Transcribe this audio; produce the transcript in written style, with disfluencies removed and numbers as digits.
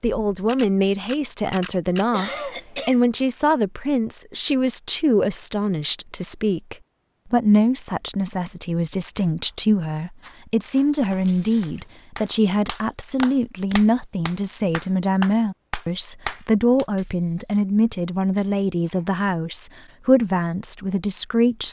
The old woman made haste to answer the knock, and when she saw the prince, she was too astonished to speak. But no such necessity was distinct to her. It seemed to her indeed that she had absolutely nothing to say to Madame Merle. The door opened and admitted one of the ladies of the house, who advanced with a discreet